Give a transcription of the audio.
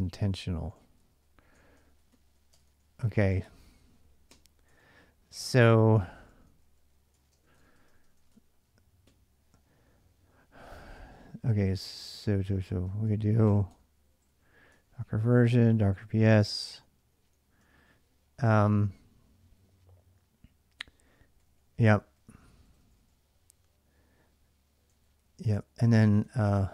intentional. Okay. So okay, so we could do Docker version, Docker PS. Yep. And then